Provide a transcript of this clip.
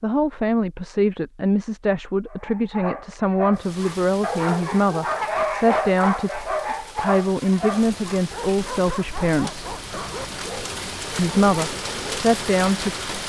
The whole family perceived it, and Mrs. Dashwood, attributing it to some want of liberality in his mother, sat down to table indignant against all selfish parents. His mother sat down to